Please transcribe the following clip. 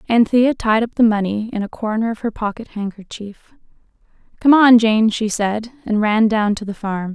Anthea tied up the money in a corner of her pocket handkerchief. "Come on, Jane," she said, and ran down to the farm.